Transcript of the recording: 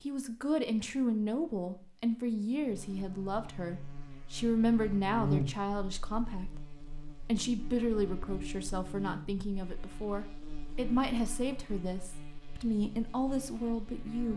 He was good and true and noble, and for years he had loved her. She remembered now their childish compact, and she bitterly reproached herself for not thinking of it before. It might have saved her this, me in all this world but you.